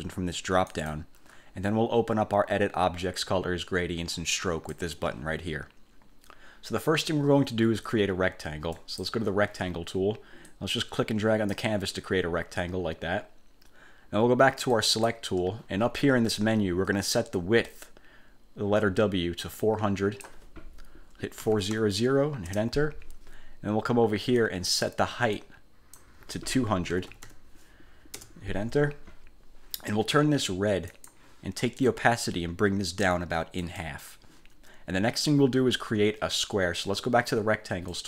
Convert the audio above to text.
from this drop down, and then we'll open up our Edit Objects, Colors, Gradients, and Stroke with this button right here. So the first thing we're going to do is create a rectangle. So let's go to the Rectangle tool. Let's just click and drag on the canvas to create a rectangle like that. Now we'll go back to our Select tool, and up here in this menu we're going to set the width, the letter W, to 400. Hit 400 and hit enter. And then we'll come over here and set the height to 200. Hit enter. And we'll turn this red and take the opacity and bring this down about in half. And the next thing we'll do is create a square. So let's go back to the Rectangles